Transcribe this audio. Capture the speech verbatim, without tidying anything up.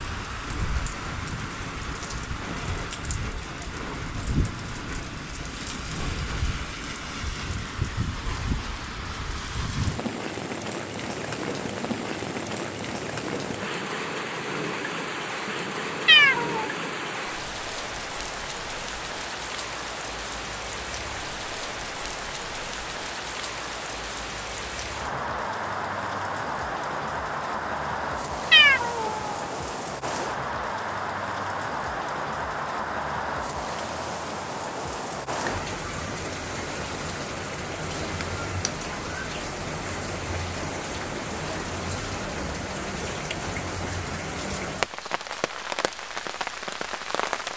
(no speech)